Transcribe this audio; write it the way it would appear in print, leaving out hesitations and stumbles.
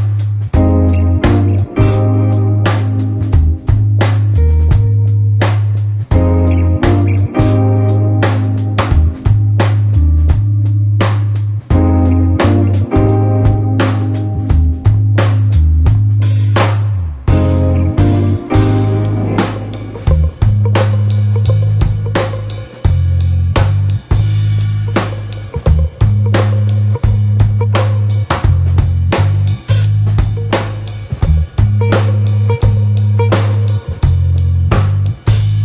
(no speech)